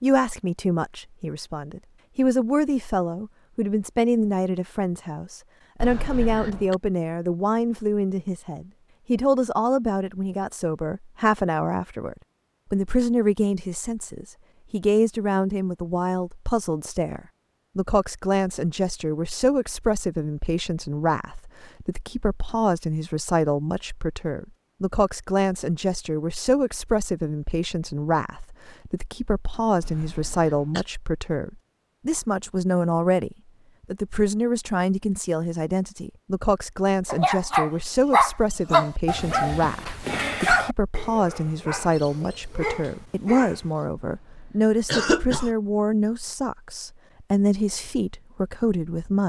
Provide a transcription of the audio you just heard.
"You ask me too much," he responded. He was a worthy fellow who had been spending the night at a friend's house, and on coming out into the open air, the wine flew into his head. He told us all about it when he got sober, half an hour afterward. When the prisoner regained his senses, he gazed around him with a wild, puzzled stare. Lecoq's glance and gesture were so expressive of impatience and wrath that the keeper paused in his recital, much perturbed. Lecoq's glance and gesture were so expressive of impatience and wrath that the keeper paused in his recital, much perturbed. This much was known already, that the prisoner was trying to conceal his identity. Lecoq's glance and gesture were so expressive of impatience and wrath that the keeper paused in his recital, much perturbed. It was, moreover, noticed that the prisoner wore no socks, and that his feet were coated with mud.